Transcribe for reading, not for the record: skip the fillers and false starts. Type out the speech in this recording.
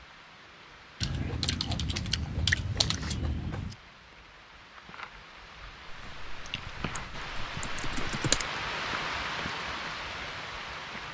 (no speech)